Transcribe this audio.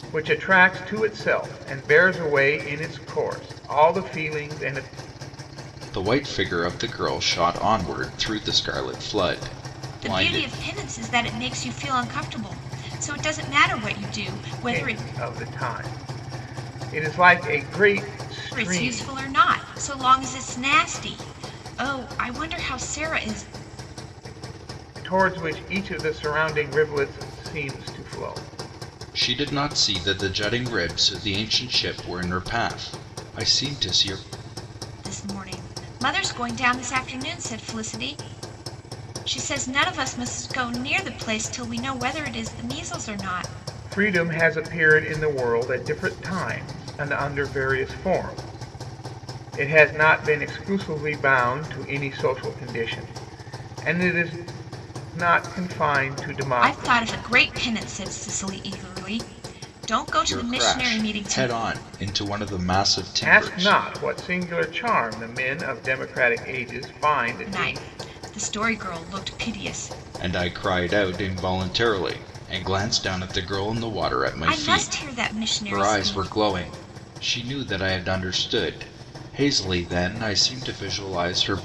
which attracts to itself and bears away in its course all the feelings and... The white figure of the girl shot onward through the scarlet flood. The beauty of penance is that it makes you feel uncomfortable, so it doesn't matter what you do, whether it... of the time. It is like a great stream. It's useful or not, so long as it's nasty. Oh, I wonder how Sarah is... towards which each of the surrounding rivulets seems to flow. She did not see that the jutting ribs of the ancient ship were in her path. I seemed to see her... This morning. Mother's going down this afternoon, said Felicity. She says none of us must go near the place till we know whether it is the measles or not. Freedom has appeared in the world at different times and under various forms. It has not been exclusively bound to any social condition, and it is not confined to democracy. I've thought of a great penance, said Cicely eagerly. Don't go to the missionary meeting tonight. Head on into one of the massive timbers. Ask not what singular charm the men of democratic ages find in night. The story girl looked piteous. And I cried out involuntarily and glanced down at the girl in the water at my feet. I must hear that missionary. Her eyes were glowing. She knew that I had understood. Hazily then, I seemed to visualize her